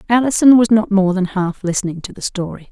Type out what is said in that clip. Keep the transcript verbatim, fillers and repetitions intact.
Alison was not more than half listening to the story.